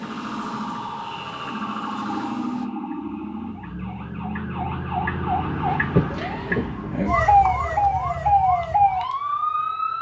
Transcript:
(no speech)